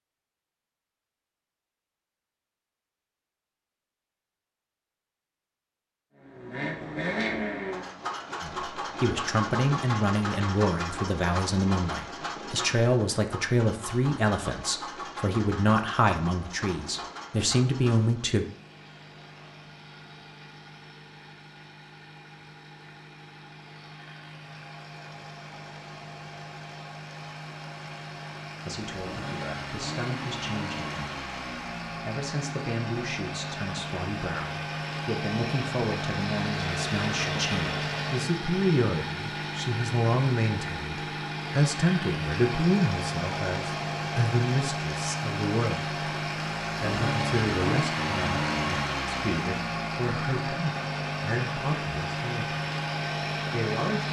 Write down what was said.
He was trumpeting and running and roaring through the valleys in the moonlight. His trail was like the trail of 3 elephants, for he would not hide among the trees. There seemed to be only 2. As he told Bagheera, his stomach was changing him. Ever since the bamboo shoots turned spotty brown, he had been looking forward to the morning when the smell should change. The superiority she has long maintained has tempted her to plume herself as the mistress of the world, and to consider the rest of mankind treated for her benefit and populous. A large